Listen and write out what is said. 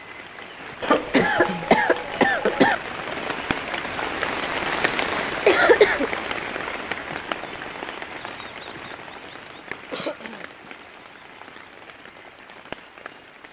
(no speech)